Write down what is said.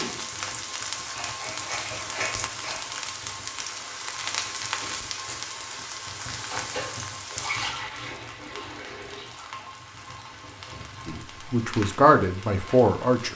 which was guarded by 4 archers.